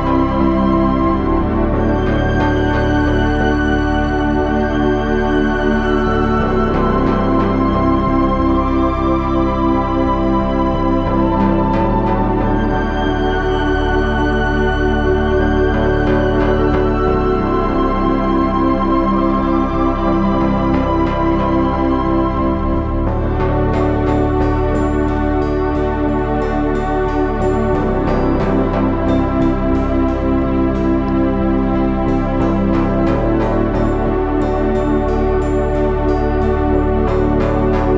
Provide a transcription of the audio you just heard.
(no speech)